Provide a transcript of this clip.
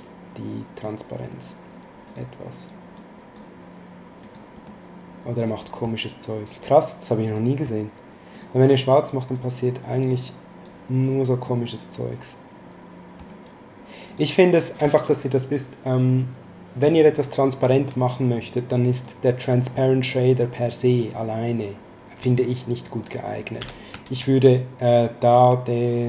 die Transparenz etwas. Oder er macht komisches Zeug. Krass, das habe ich noch nie gesehen. Und wenn er schwarz macht, dann passiert eigentlich nur so komisches Zeugs. Ich finde es einfach, dass ihr das wisst, wenn ihr etwas transparent machen möchtet, dann ist der Transparent Shader per se alleine, finde ich, nicht gut geeignet. Ich würde da